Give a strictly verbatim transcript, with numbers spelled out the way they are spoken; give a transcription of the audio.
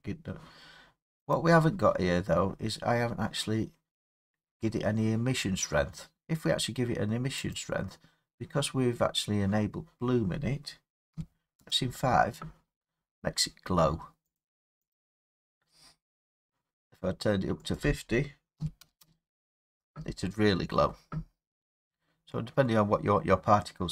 Good. What we haven't got here though is I haven't actually give it any emission strength. If we actually give it an emission strength, because we've actually enabled bloom in it, that's in five, makes it glow. If I turned it up to fifty, it would really glow. So depending on what your, your particles